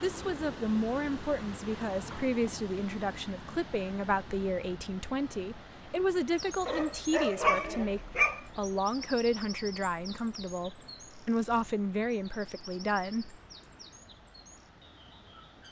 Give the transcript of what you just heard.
This was of the more importance because, previous to the introduction of clipping about the year 1820, it was a difficult and tedious work to make a long-coated hunter dry and comfortable, and was often very imperfectly done.